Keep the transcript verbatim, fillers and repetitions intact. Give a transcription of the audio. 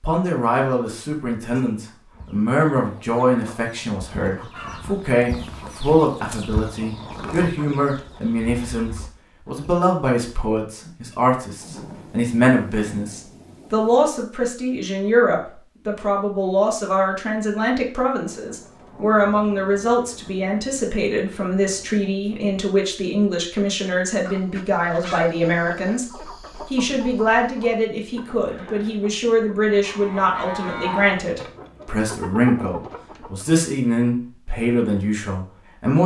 Upon the arrival of the superintendent, a murmur of joy and affection was heard. Fouquet, full of affability, good humor, and munificence, was beloved by his poets, his artists, and his men of business. The loss of prestige in Europe, the probable loss of our transatlantic provinces, were among the results to be anticipated from this treaty into which the English commissioners had been beguiled by the Americans. He should be glad to get it if he could, but he was sure the British would not ultimately grant it. Prester Rinko was this evening paler than usual, and more